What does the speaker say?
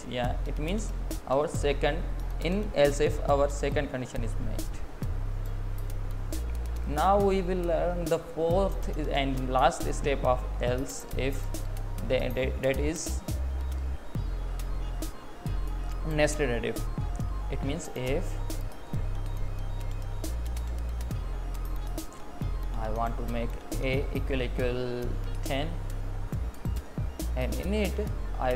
Yeah, it means our second, in else if our second condition is met. Now we will learn the fourth and last step of else if, that is nested if. It means if I want to make a equal 10, and in it I